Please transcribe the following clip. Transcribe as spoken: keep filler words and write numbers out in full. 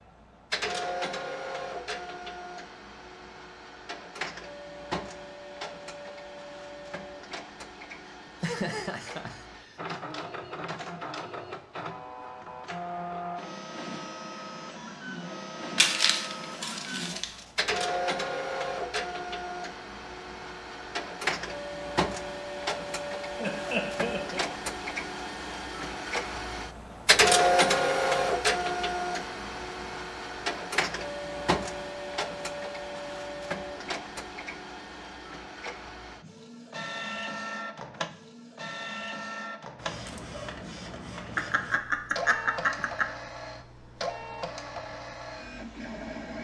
(no speech)